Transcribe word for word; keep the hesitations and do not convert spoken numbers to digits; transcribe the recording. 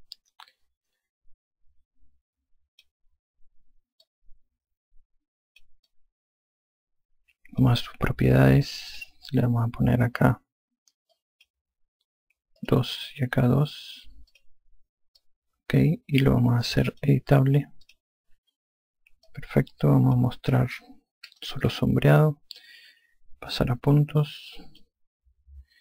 Vamos a sus propiedades, le vamos a poner acá dos y acá dos. Ok, y lo vamos a hacer editable. Perfecto, vamos a mostrar solo sombreado, pasar a puntos